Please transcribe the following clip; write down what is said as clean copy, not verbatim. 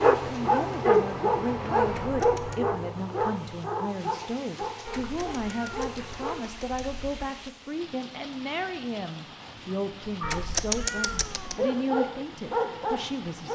And those are not the great higher good, if I had not come into an iron stove, to whom I have had to promise that I will go back to free him and marry him." The old King was so frightened that he nearly fainted, but she was his